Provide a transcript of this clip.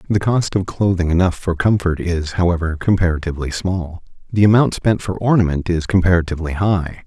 The cost of clothing enough for comfort is, however, comparatively small. The amount spent for ornament is comparatively high.